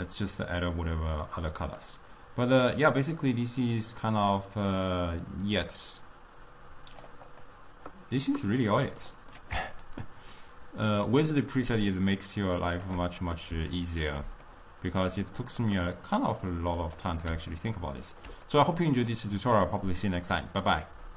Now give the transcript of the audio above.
It's just to add up whatever other colors. But yeah, basically this is kind of this is really all it. With the preset, it makes your life much easier, because it took me kind of a lot of time to actually think about this. So I hope you enjoyed this tutorial. I'll probably see you next time. Bye bye.